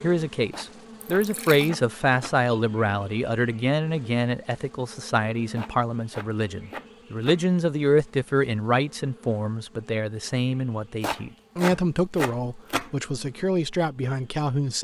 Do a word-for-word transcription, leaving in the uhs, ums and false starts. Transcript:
Here is a case. There is a phrase of facile liberality uttered again and again at ethical societies and parliaments of religion. The religions of the earth differ in rites and forms, but they are the same in what they teach. Anthem took the role, which was securely strapped behind Calhoun's